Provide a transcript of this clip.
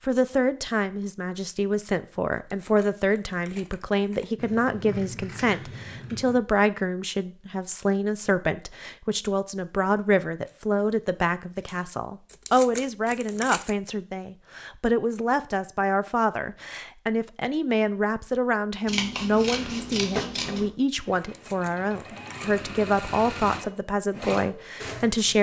For the third time his Majesty was sent for, and for the third time he proclaimed that he could not give his consent until the bridegroom should have slain a serpent which dwelt in a broad river that flowed at the back of the castle. "Oh, it is ragged enough," answered they, "but it was left us by our father, and if any man wraps it around him no one can see him, and we each want it for our own, for to give up all thoughts of the peasant boy, and to share